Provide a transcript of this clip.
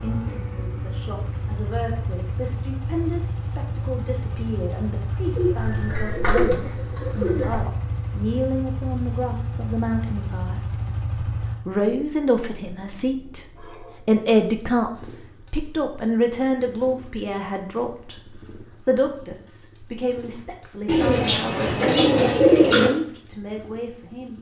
Instantly, the shock as of earthquake, the stupendous spectacle disappeared, and the priest found himself alone, in the dark, kneeling upon the grass of the mountainside. Rose and offered him a seat. An aide-de-camp picked up and returned a glove Pierre had dropped. The doctors became respectfully silent as they moved to make way for him.